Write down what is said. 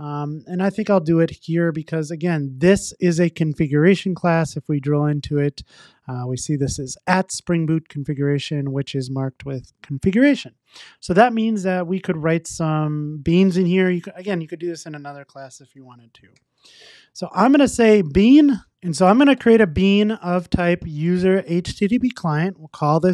And I think I'll do it here because, again, this is a configuration class. If we drill into it, we see this is at Spring Boot configuration, which is marked with configuration. So that means that we could write some beans in here. You could do this in another class if you wanted to. So I'm going to say bean, and so I'm going to create a bean of type user HTTP client. We'll call this